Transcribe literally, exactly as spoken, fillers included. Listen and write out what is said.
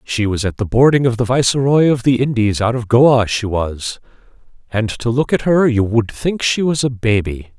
She was at the boarding of the Viceroy of the Indies out of Goa, she was. And to look at her, you would think she was a baby.